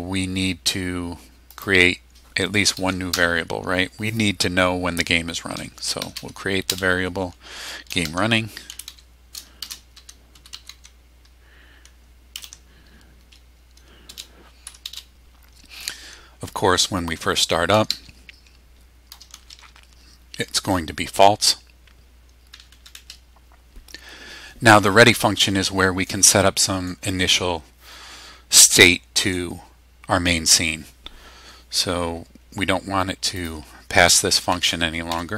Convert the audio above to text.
we need to create at least one new variable, right? We need to know when the game is running. So we'll create the variable game running. Of course, when we first start up, it's going to be false. Now the ready function is where we can set up some initial state to our main scene. So we don't want it to pass this function any longer.